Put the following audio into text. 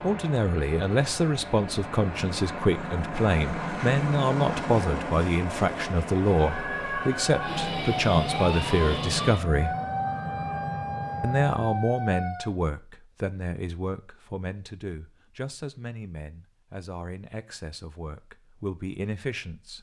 Ordinarily, unless the response of conscience is quick and plain, men are not bothered by the infraction of the law, except perchance by the fear of discovery. And there are more men to work than there is work for men to do. Just as many men as are in excess of work will be inefficient